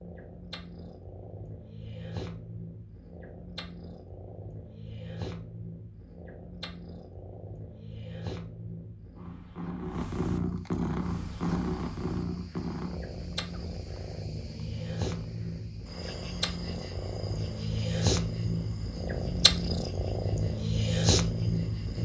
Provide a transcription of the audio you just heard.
(no speech)